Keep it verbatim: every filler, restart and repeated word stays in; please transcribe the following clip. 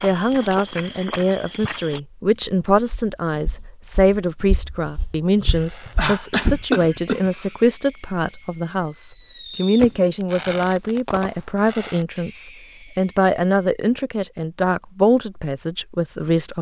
There hung about him an air of mystery, which in Protestant eyes savoured of priestcraft. Minchin was situated in a sequestered part of the house, communicating with the library by a private entrance, and by another intricate and dark vaulted passage with the rest of